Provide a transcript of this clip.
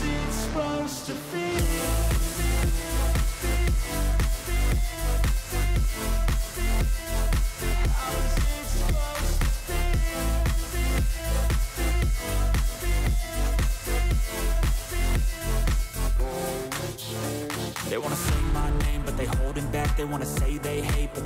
it's supposed to feel. They wanna say my name, but they holding back. They wanna say they hate, but